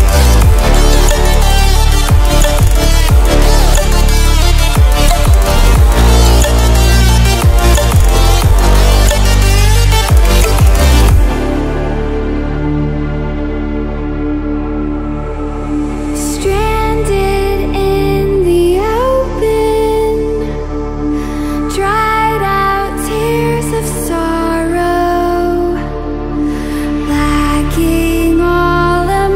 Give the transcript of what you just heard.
(no speech)